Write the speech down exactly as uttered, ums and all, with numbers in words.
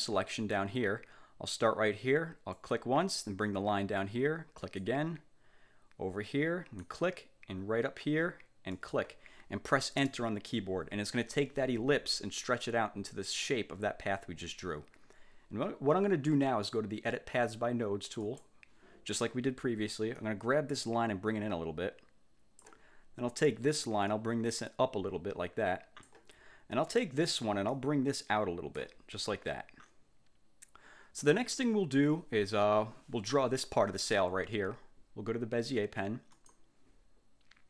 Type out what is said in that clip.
selection down here. I'll start right here. I'll click once, then bring the line down here, click again, over here, and click, and right up here, and click, and press enter on the keyboard. And it's going to take that ellipse and stretch it out into the shape of that path we just drew. And what I'm going to do now is go to the Edit Paths by Nodes tool, just like we did previously. I'm going to grab this line and bring it in a little bit. Then I'll take this line, I'll bring this up a little bit like that. And I'll take this one and I'll bring this out a little bit, just like that. So the next thing we'll do is uh, we'll draw this part of the sail right here. We'll go to the Bezier pen.